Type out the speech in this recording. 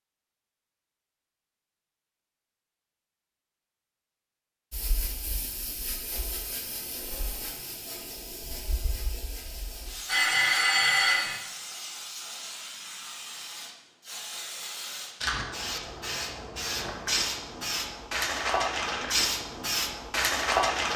(no speech)